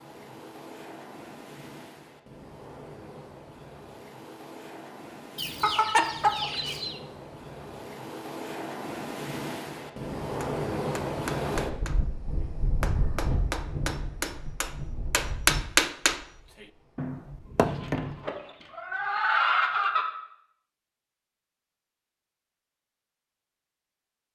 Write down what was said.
(no speech)